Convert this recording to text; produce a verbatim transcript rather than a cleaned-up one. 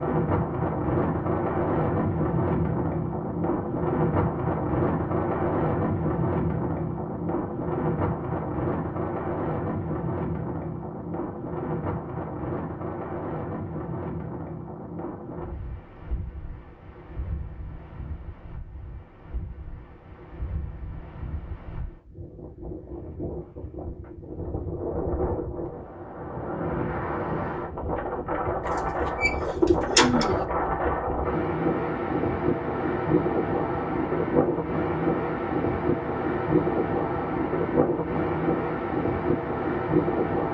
(no speech)